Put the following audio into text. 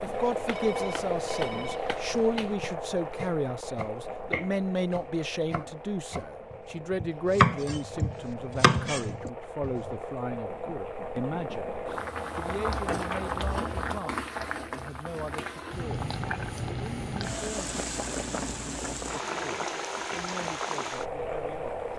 If God forgives us our sins, surely we should so carry ourselves that men may not be ashamed to do so. She dreaded greatly any symptoms of that courage which follows the flying of cork. Imagine, for the aged had made large advance and had no other security.